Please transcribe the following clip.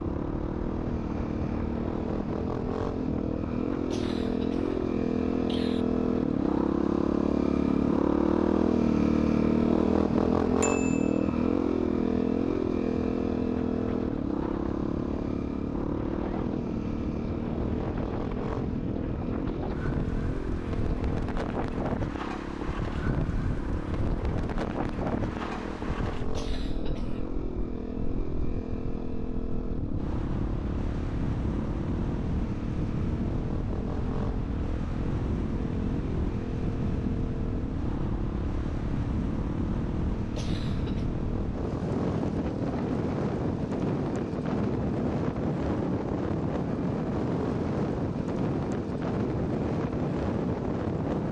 (no speech)